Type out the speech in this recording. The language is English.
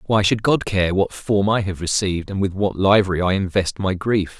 Why should God care what form I have received and with what livery I invest my grief?